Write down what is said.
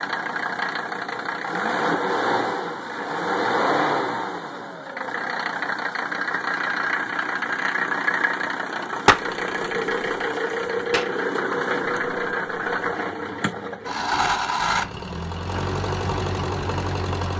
(no speech)